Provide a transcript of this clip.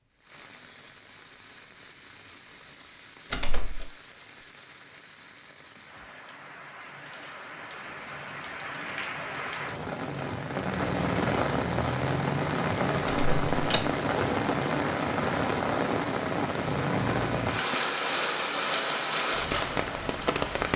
(no speech)